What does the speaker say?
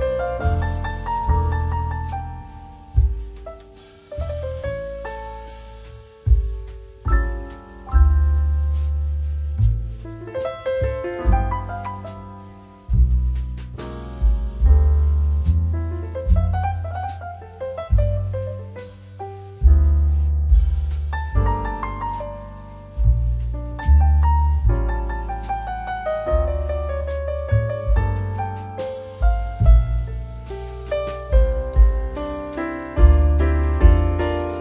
(no speech)